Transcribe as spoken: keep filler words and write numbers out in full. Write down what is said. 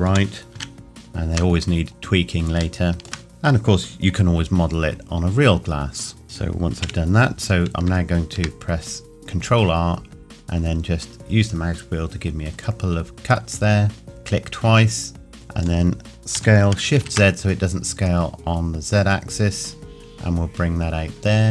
right, and they always need tweaking later. And of course you can always model it on a real glass. So once I've done that, so I'm now going to press Control R and then just use the mouse wheel to give me a couple of cuts there, click twice, and then scale Shift Z so it doesn't scale on the Z axis, and we'll bring that out there.